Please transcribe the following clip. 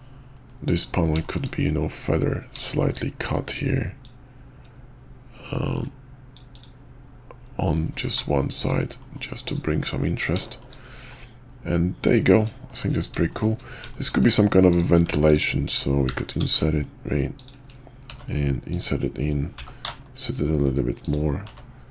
This panel could be, you know, further slightly cut here on just one side, just to bring some interest. And there you go. I think that's pretty cool. This could be some kind of a ventilation, so we could insert it, right? And insert it in, set it a little bit more.